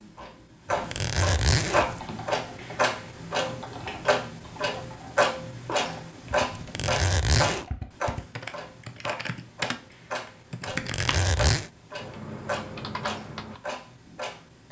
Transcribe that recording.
(no speech)